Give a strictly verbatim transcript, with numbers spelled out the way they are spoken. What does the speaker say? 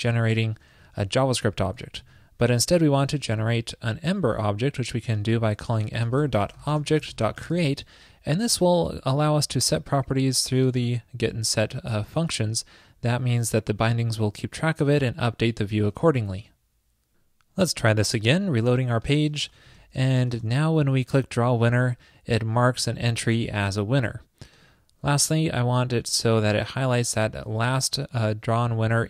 generating a JavaScript object. But instead we want to generate an Ember object, which we can do by calling ember.object.create, and this will allow us to set properties through the get and set uh, functions. That means that the bindings will keep track of it and update the view accordingly. Let's try this again, reloading our page, and now when we click Draw Winner, it marks an entry as a winner. Lastly, I want it so that it highlights that last uh, drawn winner